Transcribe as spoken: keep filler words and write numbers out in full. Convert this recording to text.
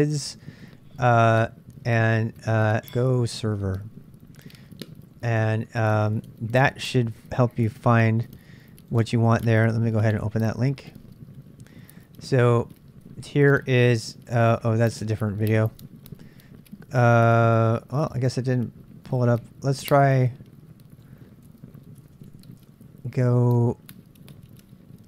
uh, and uh, go server. And um, that should help you find what you want there. Let me go ahead and open that link. So here is, uh, oh, that's a different video. Uh, well, I guess it didn't pull it up. Let's try go